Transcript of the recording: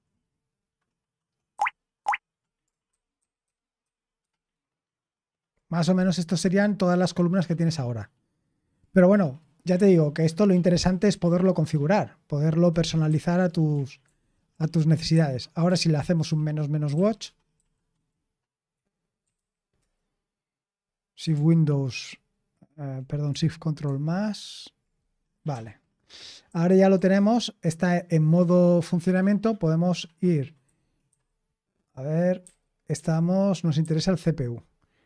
Más o menos estos serían todas las columnas que tienes ahora. Pero bueno, ya te digo que esto lo interesante es poderlo configurar, poderlo personalizar a tus necesidades. Ahora si le hacemos un --watch, Shift Windows, Shift Control más, vale. Ahora ya lo tenemos, está en modo funcionamiento, podemos ir, a ver, nos interesa el CPU.